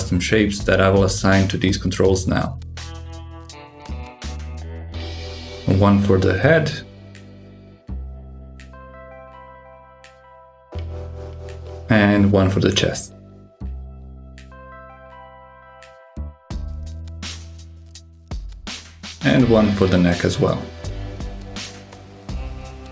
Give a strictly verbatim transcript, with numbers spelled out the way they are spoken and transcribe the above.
custom shapes that I will assign to these controls now. One for the head. And one for the chest. And one for the neck as well.